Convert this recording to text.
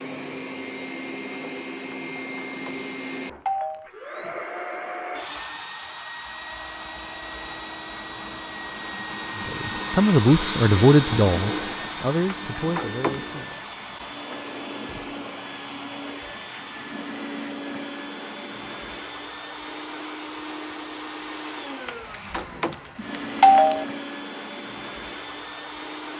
Some of the booths are devoted to dolls, others to toys of various kinds.